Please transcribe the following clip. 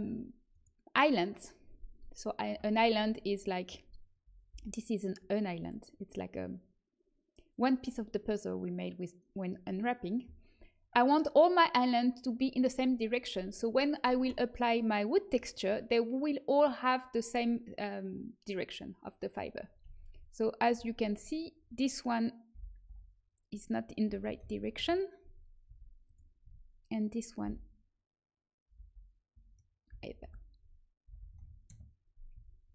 island. So an island is like, this is an island. It's like one piece of the puzzle we made when unwrapping. I want all my islands to be in the same direction. So when I will apply my wood texture, they will all have the same direction of the fiber. So as you can see, this one is not in the right direction. And this one either.